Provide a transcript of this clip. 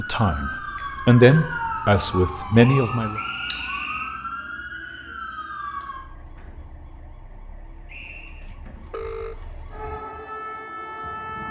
time. And then, as with many of my...